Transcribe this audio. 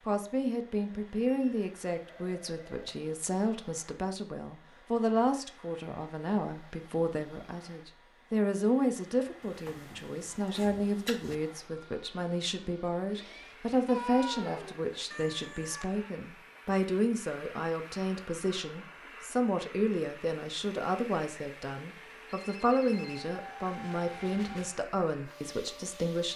Crosby had been preparing the exact words with which he assailed Mr. Butterwell for the last quarter of an hour before they were uttered. There is always a difficulty in the choice, not only of the words with which money should be borrowed, but of the fashion after which they should be spoken. By doing so, I obtained possession, somewhat earlier than I should otherwise have done, of the following letter from my friend Mr. Owen, which distinguishes